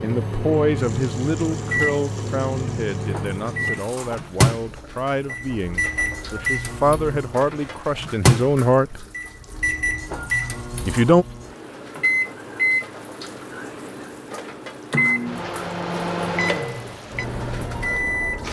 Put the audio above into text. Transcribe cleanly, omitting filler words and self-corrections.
In the poise of his little curl-crowned head, yet there not said all that wild pride of being, which his father had hardly crushed in his own heart. If you don't...